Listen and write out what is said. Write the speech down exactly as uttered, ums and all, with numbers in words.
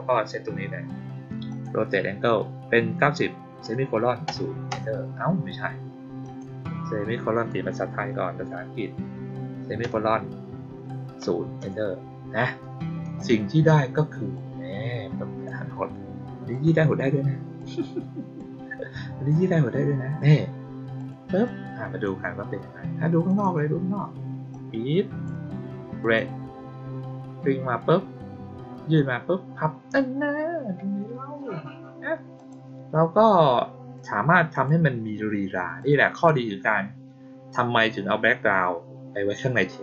ก็เซตตรงนี้เลย rotate angle เป็นเก้าสิบ semicolon ศูนย์ enter เอ้าไม่ใช่ semicolon เปลี่ยนภาษาไทยก่อนภาษาอังกฤษ semicolon ศูนย์ enter นะสิ่งที่ได้ก็คือแหมแบบหันหดนี่ยี่ได้หดได้ด้วยนะอันนี้ยี่ได้หดได้ด้วยนะนี่ปึ๊บมาดูกันว่าเป็นยังไงถ้าดูข้างนอกเลยดูข้างนอกปี๊บเรดดึงมาปุ๊บยืนมาปุ๊บพับตั้งหน้าตรงนี้เล่านะเราก็สามารถทำให้มันมีลีลานี่แหละข้อดีของการทำไมถึงเอาแบ็กกราวด์ไปไว้ข้างใน